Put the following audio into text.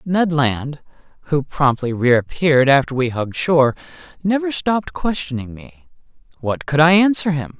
Ned Land, who promptly reappeared after we hugged shore, never stopped questioning me. What could I answer him?